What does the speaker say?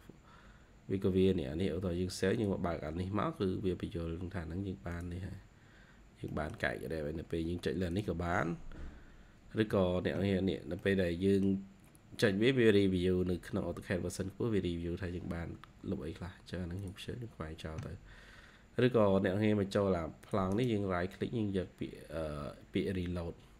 vì có viên này này ở đó dương xéo nhưng mà bạn ảnh này máu cứ việc bây giờ lương thản những bàn này những bàn cày ở đây là về những chạy lên này của bán rồi còn này là về đây dương chạy với review được nó AutoCAD version của review thay những bàn lúc ấy là cho nó những số những vài trò tới rồi còn này mà cho là plan này dương right click nhưng giờ bị reload